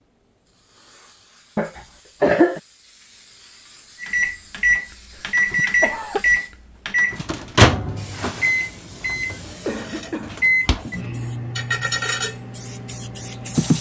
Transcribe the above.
(no speech)